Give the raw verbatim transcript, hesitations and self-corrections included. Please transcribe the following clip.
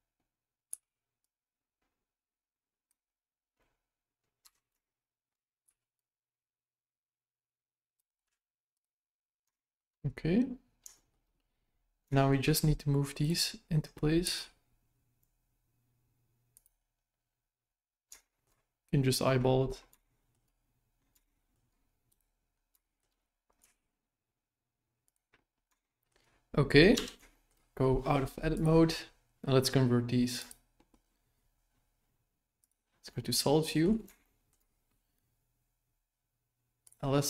Okay. Now we just need to move these into place. You can just eyeball it. Okay, go out of edit mode and let's convert these. Let's go to solid view. Ls